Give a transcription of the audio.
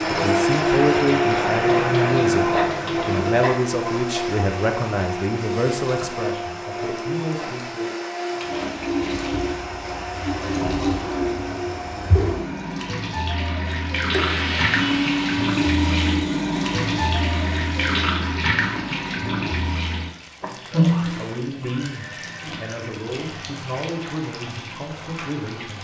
They sing poetry with heart-warming music, in the melodies of which they have recognized the universal expression of the inner people. A living being, and as a role, his knowledge remains in constant relation